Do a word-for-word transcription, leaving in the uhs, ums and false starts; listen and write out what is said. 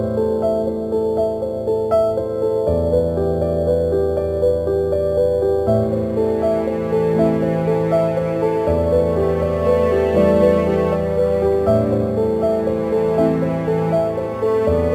(no speech)